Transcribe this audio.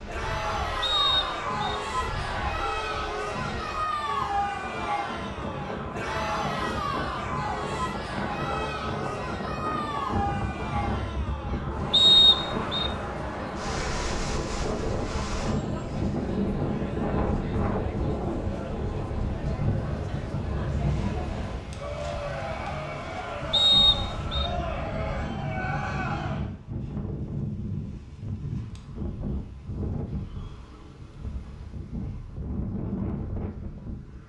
(no speech)